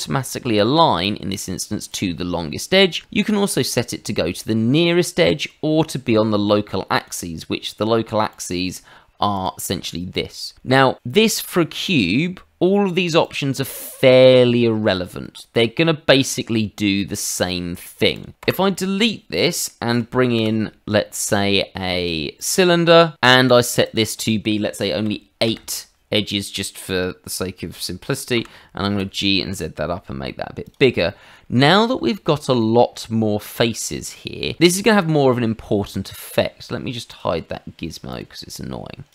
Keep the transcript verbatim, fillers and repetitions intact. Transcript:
automatically align, in this instance, to the longest edge. You can also set it to go to the nearest edge or to be on the local axes, which the local axes are essentially this. Now, this for a cube, all of these options are fairly irrelevant. They're going to basically do the same thing. If I delete this and bring in, let's say, a cylinder, and I set this to be, let's say, only eight edges just for the sake of simplicity, and I'm going to G and Z that up and make that a bit bigger. Now that we've got a lot more faces here, this is going to have more of an important effect. Let me just hide that gizmo because it's annoying.